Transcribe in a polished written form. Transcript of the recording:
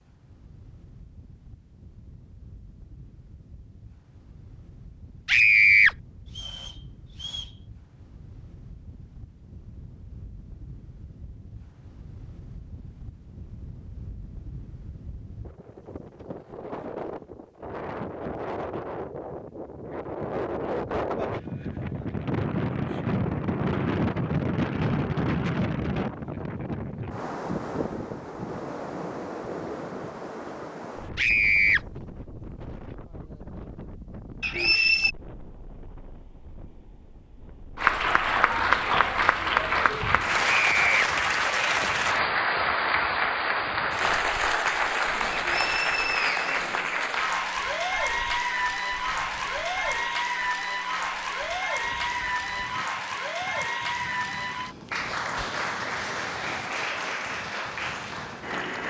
(no speech)